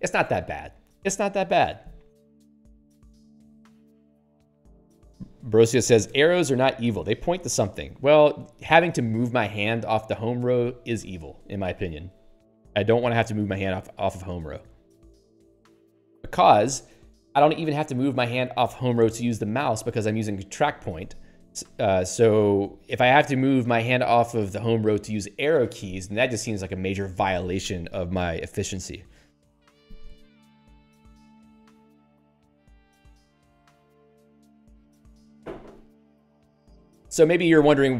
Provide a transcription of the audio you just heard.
It's not that bad. It's not that bad. Borussia says, arrows are not evil. They point to something. Well, having to move my hand off the home row is evil, in my opinion. I don't want to have to move my hand off of home row. Because I don't even have to move my hand off home row to use the mouse because I'm using track point. So if I have to move my hand off of the home row to use arrow keys, then that just seems like a major violation of my efficiency. So maybe you're wondering